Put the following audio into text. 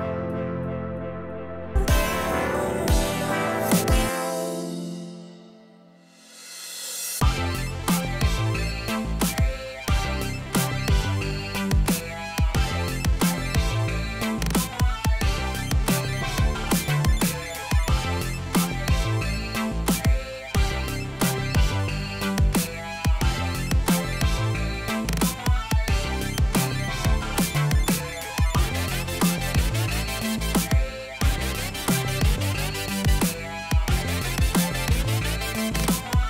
(no speech)